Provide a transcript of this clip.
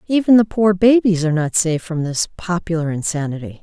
Even the poor babies are not safe from this popular insanity.